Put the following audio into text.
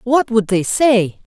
What would they say?